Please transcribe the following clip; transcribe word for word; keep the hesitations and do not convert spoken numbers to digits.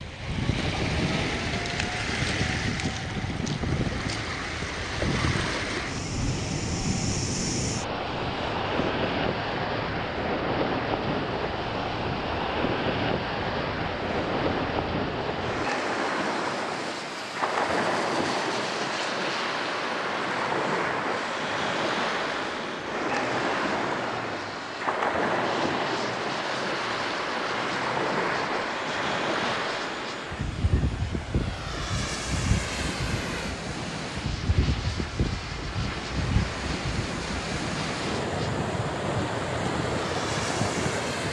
(no speech)